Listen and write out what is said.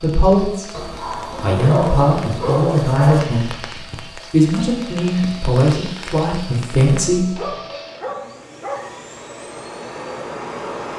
Suppose a young pup is born by a cat. Is magic mean poetic, bright and fancy?